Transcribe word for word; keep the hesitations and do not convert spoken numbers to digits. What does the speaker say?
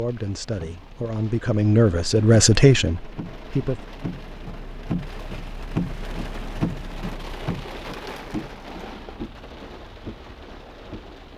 absorbed in study or on becoming nervous at recitation. He pref-